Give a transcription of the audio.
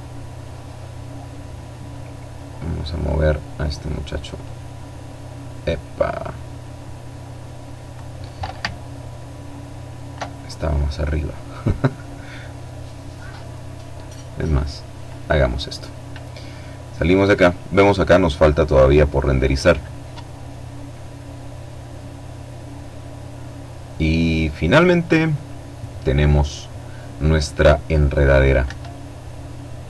Vamos a mover a este muchacho. ¡Epa! Estábamos arriba. Es más, hagamos esto. Salimos de acá. Vemos acá, nos falta todavía por renderizar. Y finalmente tenemos nuestra enredadera.